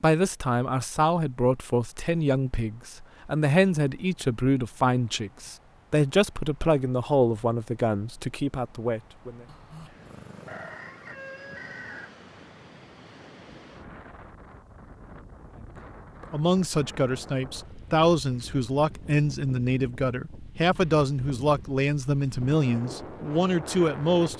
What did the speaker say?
By this time our sow had brought forth 10 young pigs, and the hens had each a brood of fine chicks. They had just put a plug in the hole of one of the guns to keep out the wet when they... Among such gutter snipes, thousands whose luck ends in the native gutter, half a dozen whose luck lands them into millions, 1 or 2 at most